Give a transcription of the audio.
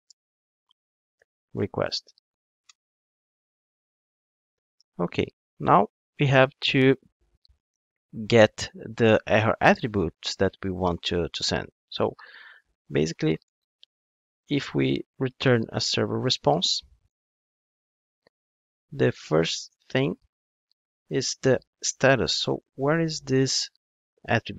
request. Okay, now we have to get the error attributes that we want to send. So basically, if we return a server response, the first thing is the status. So where is this attribute?